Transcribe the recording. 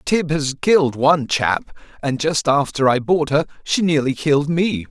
Tib has killed one chap, and just after I bought her, she nearly killed me.